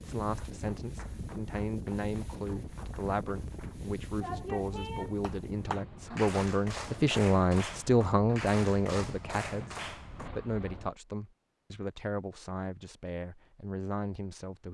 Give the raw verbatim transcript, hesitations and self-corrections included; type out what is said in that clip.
This last sentence contains the name clue to the labyrinth in which Rufus Dawes' bewildered intellects were wandering. The fishing lines still hung dangling over the cat heads, but nobody touched them. With a terrible sigh of despair, and resigned himself to